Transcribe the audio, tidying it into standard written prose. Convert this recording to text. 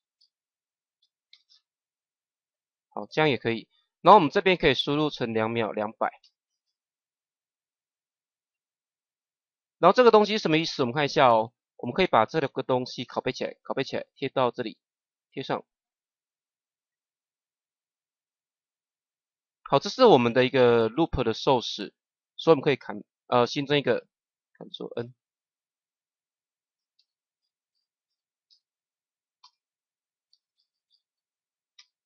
好，这样也可以。然后我们这边可以输入成2秒200。然后这个东西是什么意思？我们看一下哦。我们可以把这个东西拷贝起来，贴到这里，贴上。好，这是我们的一个 loop 的受使，所以我们可以新增一个 Ctrl N。